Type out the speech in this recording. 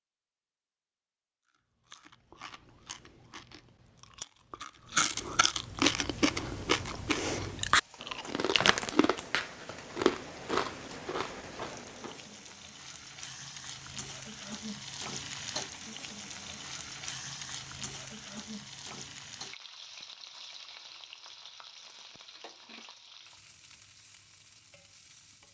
(no speech)